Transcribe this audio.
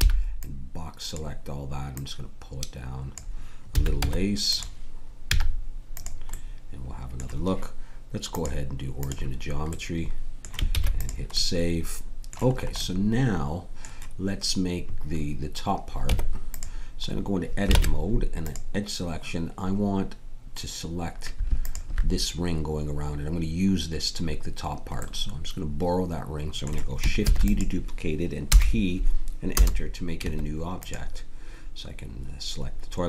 and box select all that. I'm just going to pull it down a little ways, and we'll have another look. Let's go ahead and do origin to geometry and hit save. Okay, so now let's make the top part. So I'm going to go into edit mode and edge selection. I want to select this ring going around, and I'm going to use this to make the top part. So I'm just going to borrow that ring. So I'm going to go Shift D to duplicate it and P and enter to make it a new object. So I can select the toilet